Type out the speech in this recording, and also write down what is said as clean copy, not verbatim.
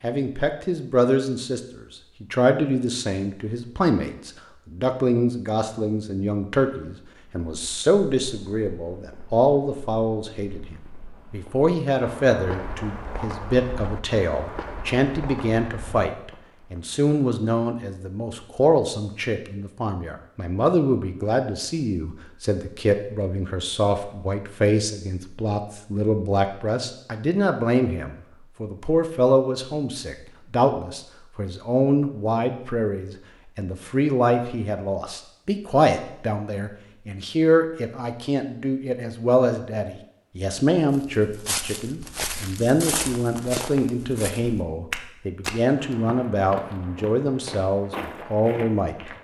Having pecked his brothers and sisters, he tried to do the same to his playmates, ducklings, goslings, and young turkeys, and was so disagreeable that all the fowls hated him. Before he had a feather to his bit of a tail, Chanty began to fight, and soon was known as the most quarrelsome chick in the farmyard. "My mother will be glad to see you," said the kit, rubbing her soft white face against Blot's little black breast. I did not blame him, for the poor fellow was homesick, doubtless, for his own wide prairies and the free life he had lost. "Be quiet down there and hear if I can't do it as well as Daddy." "Yes, ma'am," chirped the chicken, and then as she went rustling into the haymow, they began to run about and enjoy themselves with all their might.